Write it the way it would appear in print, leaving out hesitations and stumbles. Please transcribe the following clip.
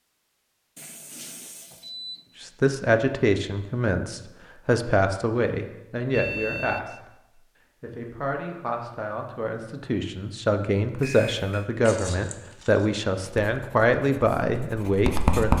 This agitation commenced has passed away, and yet we are asked, if a party hostile to our institutions shall gain possession of the government, that we shall stand quietly by and wait for